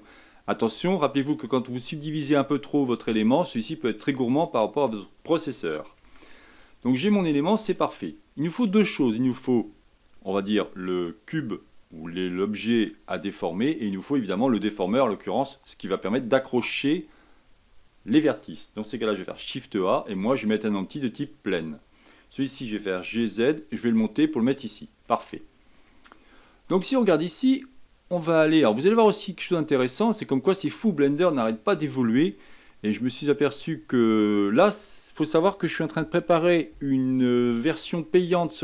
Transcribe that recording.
Attention, rappelez-vous que quand vous subdivisez un peu trop votre élément, celui-ci peut être très gourmand par rapport à votre processeur. Donc j'ai mon élément, c'est parfait. Il nous faut deux choses. Il nous faut, on va dire, le cube ou l'objet à déformer, et il nous faut évidemment le déformeur, en l'occurrence, ce qui va permettre d'accrocher les vertices. Dans ces cas-là, je vais faire Shift A, et moi je vais mettre un empty de type plane. Celui-ci, je vais faire GZ, et je vais le monter pour le mettre ici. Parfait. Donc si on regarde ici, on va aller... Alors vous allez voir aussi quelque chose d'intéressant, c'est comme quoi c'est fou, Blender n'arrête pas d'évoluer, et je me suis aperçu que là, il faut savoir que je suis en train de préparer une version payante